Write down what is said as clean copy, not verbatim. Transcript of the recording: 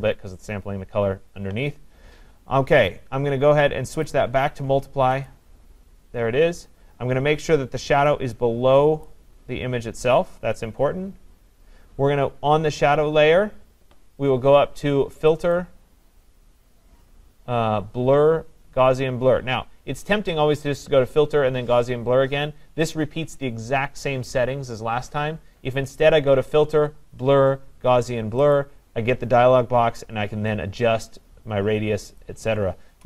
bit because it's sampling the color underneath. Okay, I'm going to go ahead and switch that back to multiply. There it is. I'm going to make sure that the shadow is below the image itself. That's important. We're going to, on the shadow layer, we will go up to Filter, Blur, Gaussian Blur. Now, it's tempting always to just go to Filter and then Gaussian Blur again. This repeats the exact same settings as last time. If instead I go to Filter, Blur, Gaussian Blur, I get the dialog box and I can then adjust my radius, etc.